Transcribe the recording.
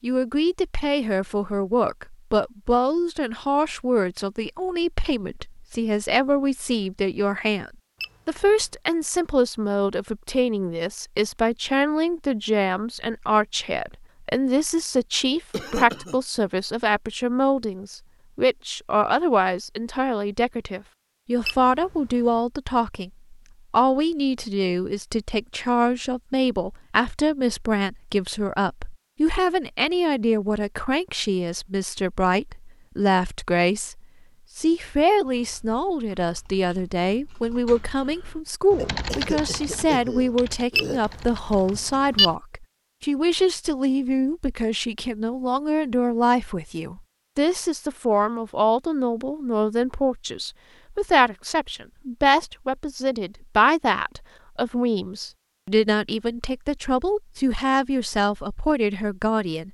You agreed to pay her for her work, but bold and harsh words are the only payment she has ever received at your hand. The first and simplest mode of obtaining this is by channeling the gems and archhead, and this is the chief practical service of aperture moldings, which are otherwise entirely decorative. Your father will do all the talking. All we need to do is to take charge of Mabel after Miss Brant gives her up. You haven't any idea what a crank she is, Mr. Bright, laughed Grace. She fairly snarled at us the other day when we were coming from school because she said we were taking up the whole sidewalk. She wishes to leave you because she can no longer endure life with you. This is the form of all the noble northern porches, without exception, best represented by that of Weems. You did not even take the trouble to have yourself appointed her guardian,